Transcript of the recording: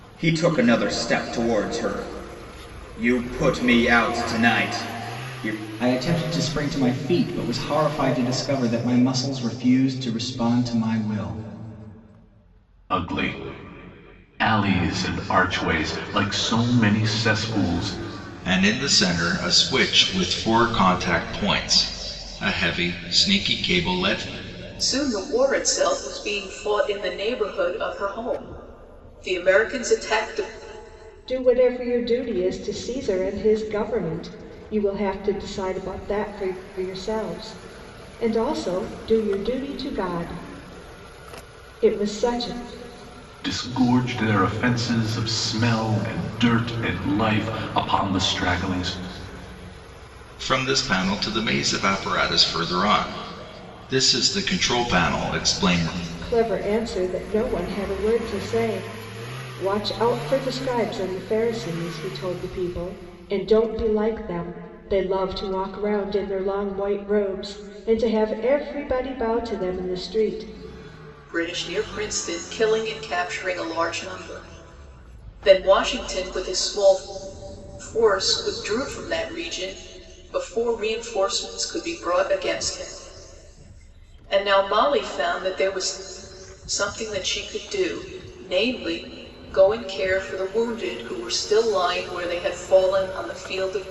He took another step towards her. You put me out tonight. I attempted to spring to my feet, but was horrified to discover that my muscles refused to respond to my will. Ugly. Alleys and archways, like so many cesspools. And in the center, a switch with 4 contact points. A heavy, sneaky cable led. Soon the war itself was being fought in the neighborhood of her home. The Americans attacked the... Do whatever your duty is to Caesar and his government. You will have to decide about that for yourselves. And also, do your duty to God. It was such a... Disgorged their offenses of smell and dirt and life upon the stragglings. From this panel to the maze of apparatus further on. This is the control panel, explained. Clever answer that no one had a word to say. Watch out for the scribes and the Pharisees, he told the people, and don't be like them. They love to walk around in their long white robes, and to have everybody bow to them in the street. British near Princeton, killing and capturing a large number. Then Washington, with his small force, withdrew from that region before reinforcements could be brought against him. And now Molly found that there was something that she could do, namely, go and care for the wounded who were still lying where they had fallen on the field of